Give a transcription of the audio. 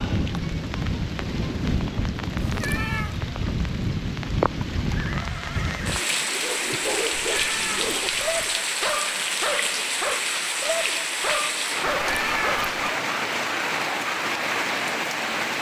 (no speech)